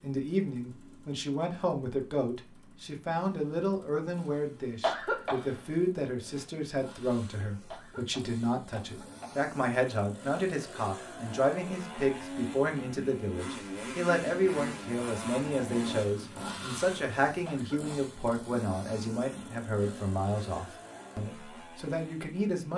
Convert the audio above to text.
In the evening, when she went home with her goat, she found a little earthenware dish with the food that her sisters had thrown to her, but she did not touch it. Jack my Hedgehog mounted his cock, and driving his pigs before him into the village, he let everyone kill as many as they chose, and such a hacking and hewing of pork went on as you might have heard from miles off. So that you can eat as much